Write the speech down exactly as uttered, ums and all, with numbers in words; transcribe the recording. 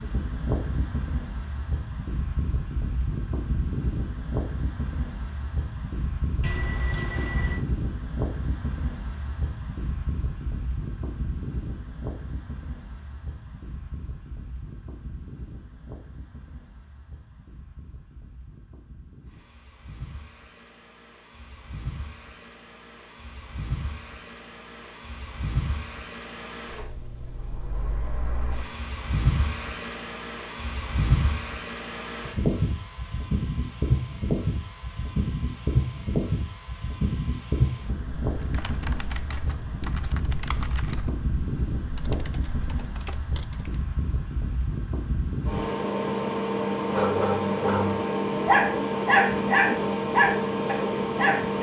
(no speech)